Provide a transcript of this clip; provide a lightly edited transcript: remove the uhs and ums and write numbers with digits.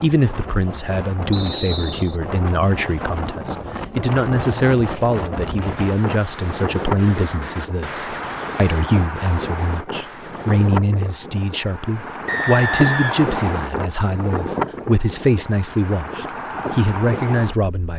Even if the prince had unduly favored Hubert in the archery contest, it did not necessarily follow that he would be unjust in such a plain business as this. "Right are you," answered Much, reining in his steed sharply. "Why, 'tis the gypsy lad, as I live, with his face nicely washed." He had recognized Robin by